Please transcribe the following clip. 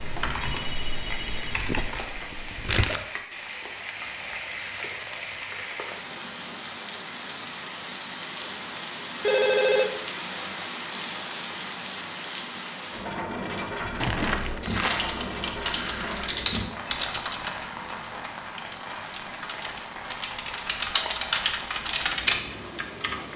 (no speech)